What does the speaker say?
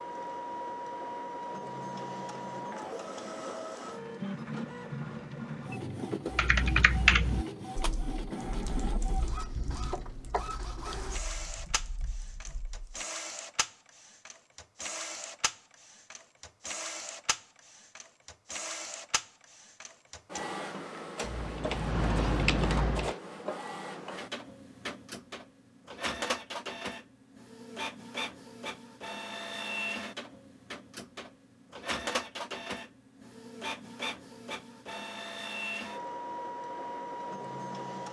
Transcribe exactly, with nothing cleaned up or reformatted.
(no speech)